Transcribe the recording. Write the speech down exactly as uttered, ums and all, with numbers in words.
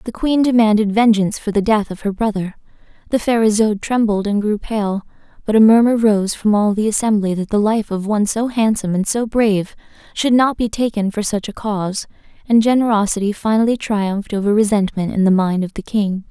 The queen demanded vengeance for the death of her brother. The fair Isolde trembled and grew pale, but a murmur rose from all the assembly that the life of one so handsome and so brave should not be taken for such a cause, and generosity finally triumphed over resentment in the mind of the king.